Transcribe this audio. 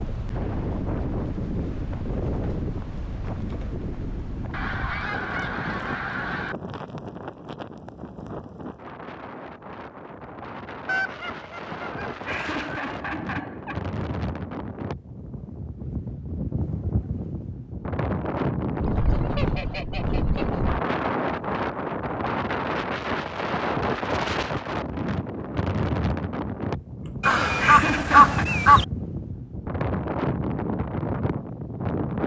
(no speech)